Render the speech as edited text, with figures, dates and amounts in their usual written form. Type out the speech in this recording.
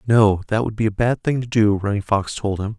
No, that would be a bad thing to do, Running Fox told him.